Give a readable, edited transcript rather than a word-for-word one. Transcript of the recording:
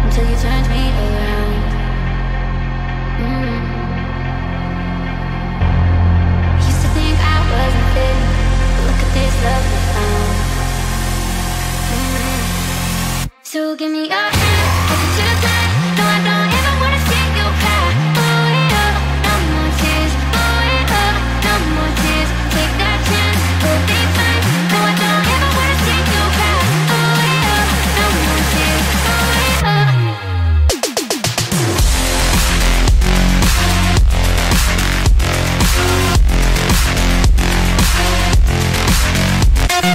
until you turned me around. Used to think I wasn't fit, but look at this love we found. So give me your hand, take it to the back. No, I don't ever wanna see you cry. Oh yeah, no more tears. Oh yeah, no more tears. Take that chance, we'll be fine. No, I don't ever wanna see you cry. Oh yeah, no more tears. Oh yeah.